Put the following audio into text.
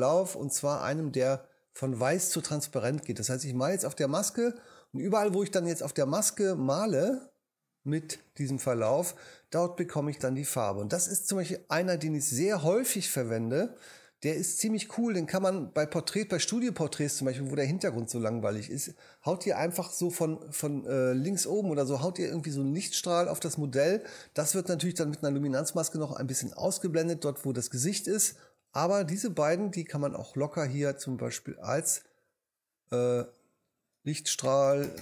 Lauf, und zwar einem, der von weiß zu transparent geht. Das heißt, ich male jetzt auf der Maske und überall, wo ich dann jetzt auf der Maske male mit diesem Verlauf, dort bekomme ich dann die Farbe. Und das ist zum Beispiel einer, den ich sehr häufig verwende. Der ist ziemlich cool, den kann man bei Studioporträts zum Beispiel, wo der Hintergrund so langweilig ist, haut ihr einfach so von links oben oder so, haut ihr irgendwie so einen Lichtstrahl auf das Modell. Das wird natürlich dann mit einer Luminanzmaske noch ein bisschen ausgeblendet, dort wo das Gesicht ist. Aber diese beiden, die kann man auch locker hier zum Beispiel als Lichtstrahl